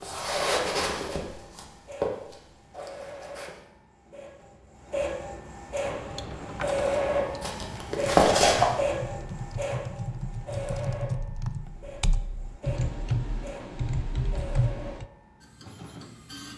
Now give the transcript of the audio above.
(no speech)